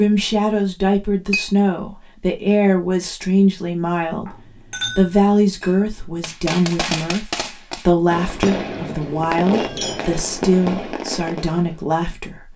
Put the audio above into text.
Grim shadows diapered the snow. The air was strangely mild. The valley's girth was dumb with mirth, the laughter of the wild, the still, sardonic laughter